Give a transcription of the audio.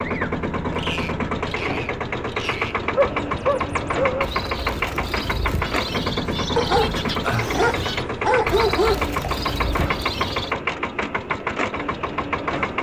(no speech)